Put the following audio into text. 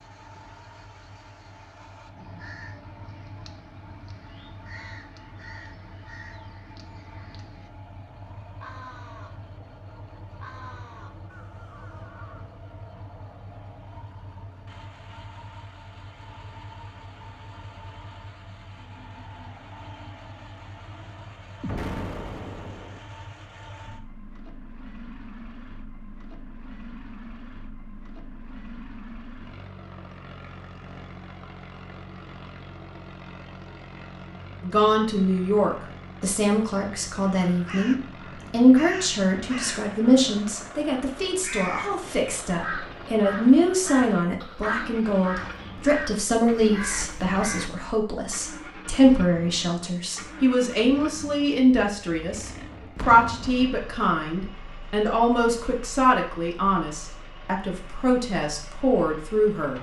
Gone to New York. The Sam Clarks called that evening and encouraged her to describe the missions. They got the feed store all fixed up and a new sign on it, black and gold, dripped of summer leaves. The houses were hopeless, temporary shelters. He was aimlessly industrious, crotchety but kind, and almost quixotically honest. An act of protest poured through her.